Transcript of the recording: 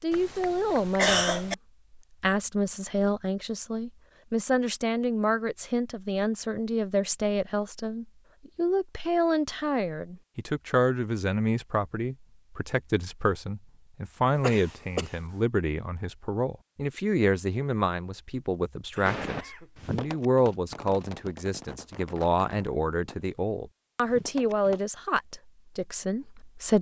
"Do you feel ill, my darling?" asked Mrs. Hale anxiously, misunderstanding Margaret's hint of the uncertainty of their stay at Helstone. "You look pale and tired." He took charge of his enemy's property, protected his person, and finally obtained him liberty on his parole. In a few years the human mind was peopled with abstractions. A new world was called into existence to give law and order to the old. "Her tea while it is hot, Dixon," said